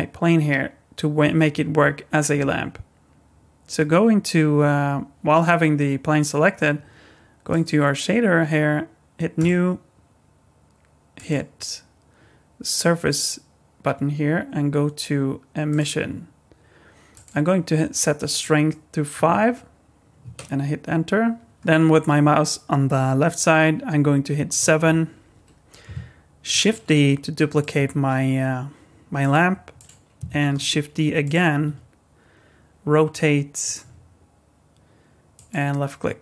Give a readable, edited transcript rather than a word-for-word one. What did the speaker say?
plane here to make it work as a lamp. So going to, while having the plane selected, going to our shader here, hit new, hit the surface button here and go to emission. I'm going to set the strength to 5 and I hit enter. Then with my mouse on the left side, I'm going to hit 7, Shift D to duplicate my my lamp, and Shift D again, rotate and left click.